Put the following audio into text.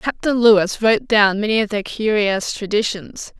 Captain Lewis wrote down many of their curious traditions,